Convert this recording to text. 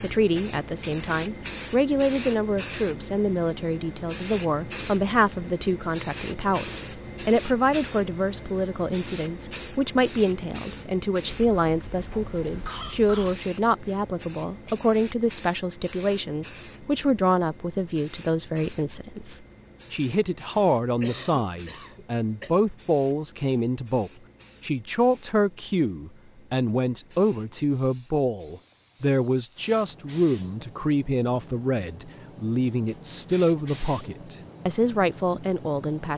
The treaty, at the same time, regulated the number of troops and the military details of the war on behalf of the two contracting powers, and it provided for diverse political incidents which might be entailed, and to which the alliance thus concluded should or should not be applicable according to the special stipulations which were drawn up with a view to those very incidents. She hit it hard on the side, and both balls came into bulk. She chalked her cue and went over to her ball. There was just room to creep in off the red, leaving it still over the pocket. As his rightful and olden